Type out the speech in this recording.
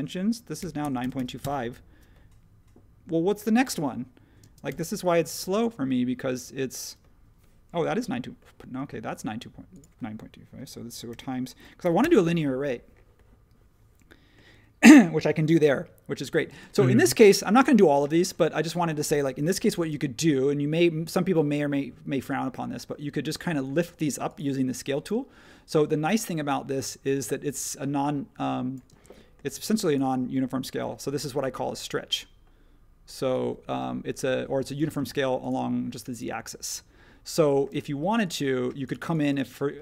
dimensions. This is now 9.25. Well, what's the next one? Like, this is why it's slow for me, because it's, oh, that is 9.2. Okay, that's 9.25. So this is times, because I want to do a linear array, which I can do there, which is great. So in this case, I'm not going to do all of these, but I just wanted to say, like, in this case, what you could do, and you may, some people may or may frown upon this, but you could just kind of lift these up using the scale tool. So the nice thing about this is that it's a it's essentially a non-uniform scale. So this is what I call a stretch. So it's a uniform scale along just the z-axis. So if you wanted to, you could come in, if